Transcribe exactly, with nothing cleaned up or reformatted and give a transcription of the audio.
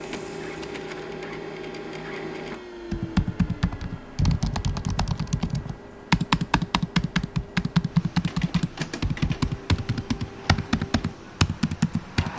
(no speech)